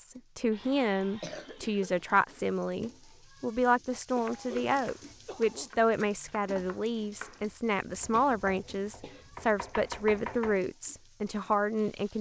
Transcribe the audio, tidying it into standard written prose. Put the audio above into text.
to him, to use a trite simile, will be like the storm to the oak, which, though it may scatter the leaves and snap the smaller branches, serves but to rivet the roots, and to harden and